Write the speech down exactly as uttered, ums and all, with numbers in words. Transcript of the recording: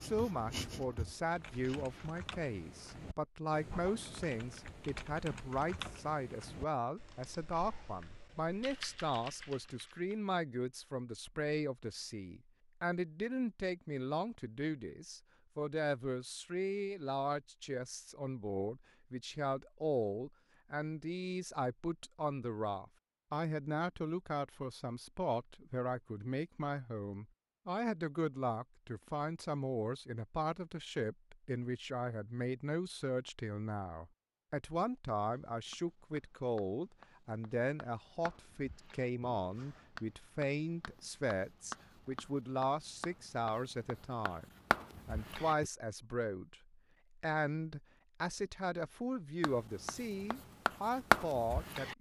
So much for the sad view of my case. But like most things, it had a bright side as well as a dark one. My next task was to screen my goods from the spray of the sea. And it didn't take me long to do this, for there were three large chests on board which held all, and these I put on the raft. I had now to look out for some spot where I could make my home. I had the good luck to find some oars in a part of the ship in which I had made no search till now. At one time I shook with cold, and then a hot fit came on with faint sweats, which would last six hours at a time, and twice as broad. And as it had a full view of the sea, I thought that